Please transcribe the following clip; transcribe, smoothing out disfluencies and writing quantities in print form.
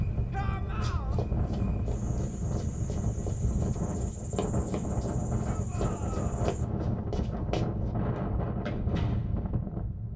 (no speech)